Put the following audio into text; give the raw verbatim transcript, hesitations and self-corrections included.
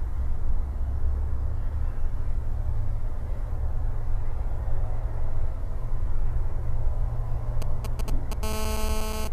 (no speech)